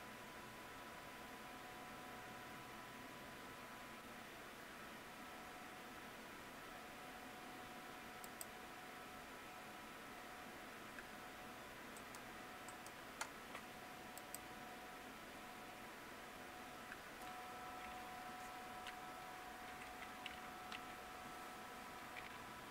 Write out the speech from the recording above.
(no speech)